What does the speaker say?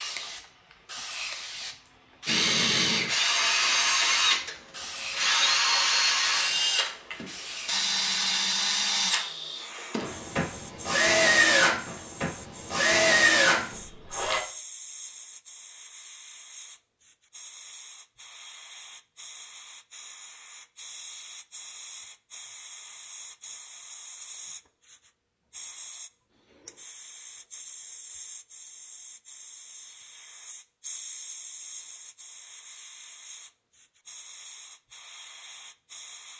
(no speech)